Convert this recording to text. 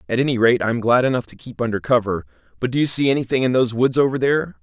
At any rate, I'm glad enough to keep under cover. But do you see anything in those woods over there?